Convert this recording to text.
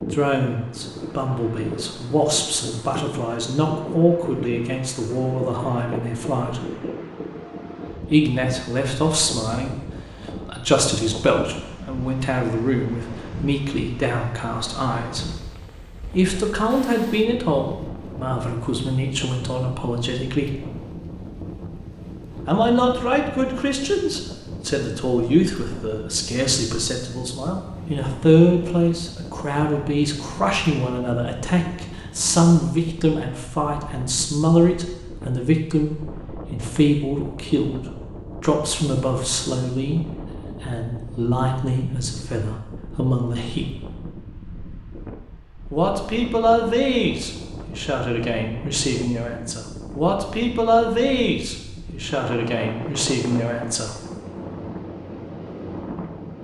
Drones, bumblebees, wasps and butterflies knock awkwardly against the wall of the hive in their flight. Ignat left off smiling, adjusted his belt, and went out of the room with meekly downcast eyes. "If the Count had been at home," Marfa Kuzminich went on apologetically. "Am I not right, good Christians?" said the tall youth with a scarcely perceptible smile. "In a third place, a crowd of bees crushing one another attack some victim and fight and smother it, and the victim, enfeebled or killed, drops from above slowly and lightly as a feather among the heap." "What people are these?" he shouted again, receiving no answer. "What people are these?" he shouted again, receiving no answer.